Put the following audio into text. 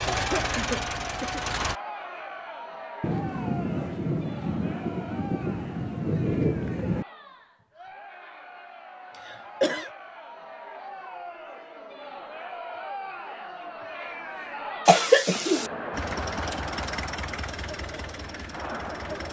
(no speech)